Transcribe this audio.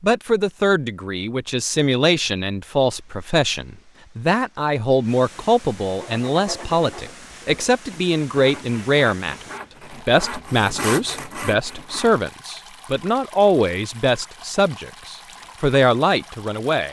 But for the third degree, which is simulation and false profession, that I hold more culpable and less politic, except it be in great and rare matters. Best masters, best servants, but not always best subjects, for they are light to run away.